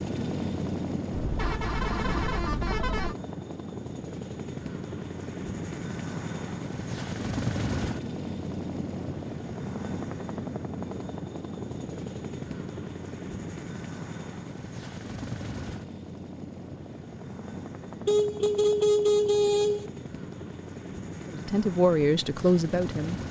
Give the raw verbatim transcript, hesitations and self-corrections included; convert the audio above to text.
Attentive warriors to close about him,